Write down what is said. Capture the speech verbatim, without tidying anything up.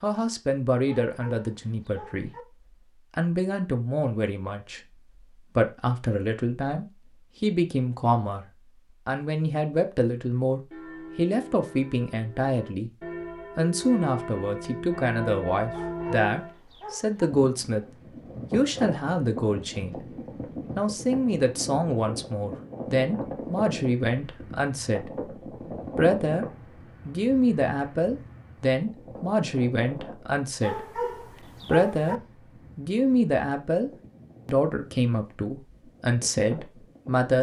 her husband buried her under the juniper tree and began to mourn very much. But after a little time, he became calmer, and when he had wept a little more, he left off weeping entirely, and soon afterwards he took another wife. "There," said the goldsmith, "you shall have the gold chain. Now sing me that song once more." Then Margery went and said, "Brother, give me the apple." Then Margery went and said, "Brother, give me the apple." Daughter came up too and said, "Mother,